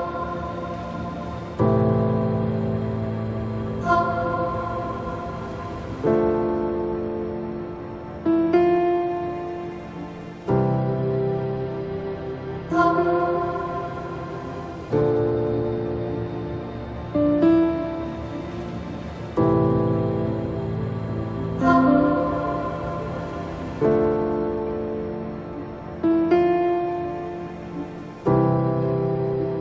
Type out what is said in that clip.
(no speech)